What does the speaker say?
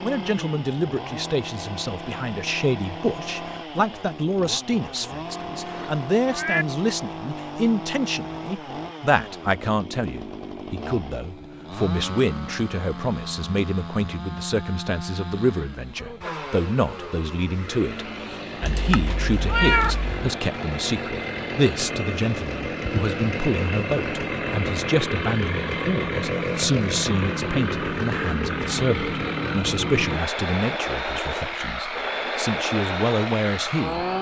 When a gentleman deliberately stations himself behind a shady bush, like that Laurustinus, for instance, and there stands listening, intentionally... That I can't tell you. He could, though, for Miss Wynne, true to her promise, has made him acquainted with the circumstances of the river adventure, though not those leading to it. And he, true to his, has kept them a secret. This to the gentleman who has been pulling her boat, and has just abandoned the oars as soon as seeing it's painted in the hands of the servant. No suspicion as to the nature of his reflections, since she is well aware as he